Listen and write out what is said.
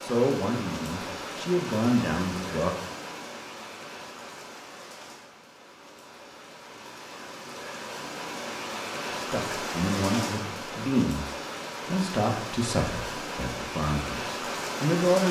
So one evening, she had gone down to the brook. Stuck in one of the beams and stopped to supper at the farmhouse. And the daughter